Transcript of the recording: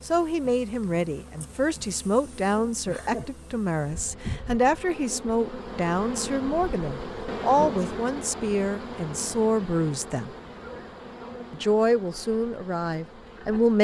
So he made him ready, and first he smote down Sir Ector de Maris, and after he smote down Sir Morganor, all with one spear, and sore bruised them. Joy will soon arrive, and will